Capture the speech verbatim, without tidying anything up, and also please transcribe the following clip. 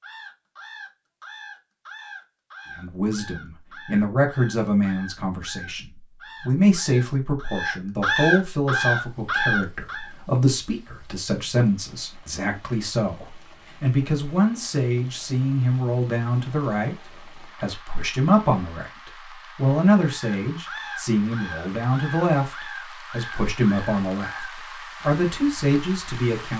and wisdom in the records of a man's conversation, we may safely proportion the whole philosophical character of the speaker to such sentences. Exactly so. And because one sage, seeing him roll down to the right, has pushed him up on the right, while another sage, seeing him roll down to the left, has pushed him up on the left. Are the two sages to be accounted